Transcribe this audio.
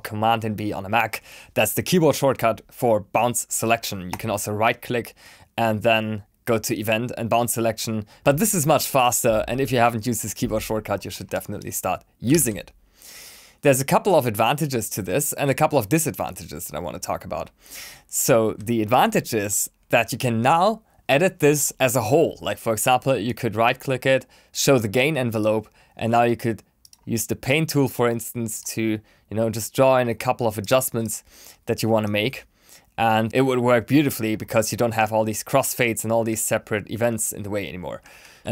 Command and B on a Mac. That's the keyboard shortcut for bounce selection. You can also right click and then go to event and bounce selection. But this is much faster, and if you haven't used this keyboard shortcut, you should definitely start using it. There's a couple of advantages to this and a couple of disadvantages that I want to talk about. So the advantage is that you can now edit this as a whole. Like for example, you could right click it, show the gain envelope, and now you could use the paint tool, for instance, to just draw in a couple of adjustments that you want to make. And it would work beautifully because you don't have all these crossfades and all these separate events in the way anymore.